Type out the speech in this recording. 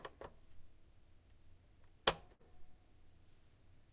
(no speech)